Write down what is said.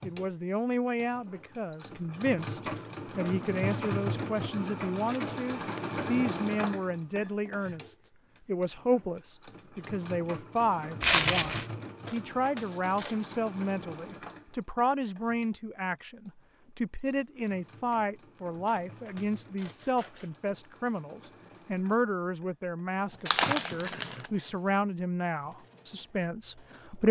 It was the only way out because, convinced that he could answer those questions if he wanted to, these men were in deadly earnest. It was hopeless because they were 5 to 1. He tried to rouse himself mentally, to prod his brain to action, to pit it in a fight for life against these self-confessed criminals and murderers with their mask of torture who surrounded him now. Suspense.